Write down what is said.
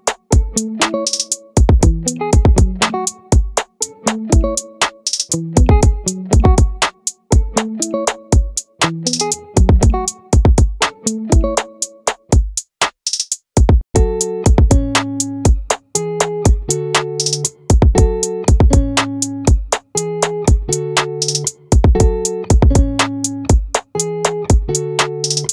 (no speech)